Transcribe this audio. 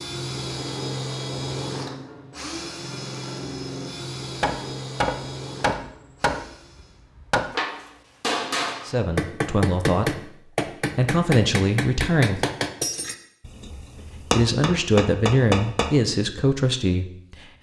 7. Twemlow thought, and confidentially retiring. It is understood that Veneering is his co-trustee